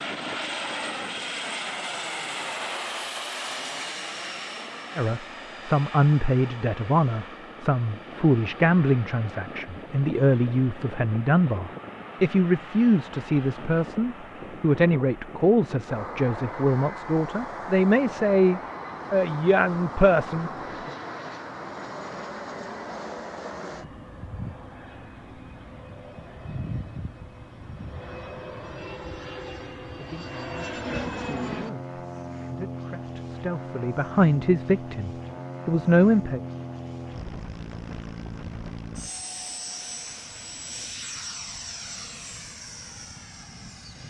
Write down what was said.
Error, some unpaid debt of honour, some foolish gambling transaction in the early youth of Henry Dunbar. If you refuse to see this person, who at any rate calls herself Joseph Wilmot's daughter, they may say, "A young person." And it crept stealthily behind his victim. There was no impediment.